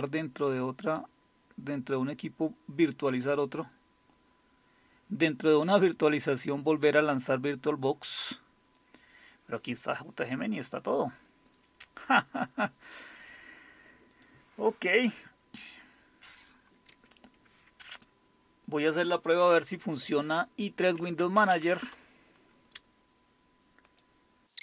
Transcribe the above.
dentro de un equipo virtualizar otro, dentro de una virtualización volver a lanzar VirtualBox, pero aquí está JGMeni, está todo. Ok, voy a hacer la prueba a ver si funciona i3 Windows Manager.